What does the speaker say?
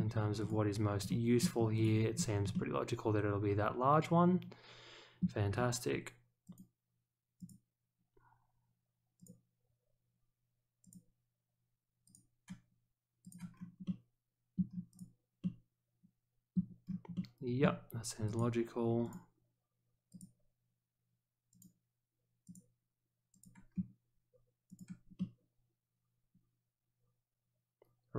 in terms of what is most useful here. It seems pretty logical that it'll be that large one. Fantastic. Yep, that sounds logical.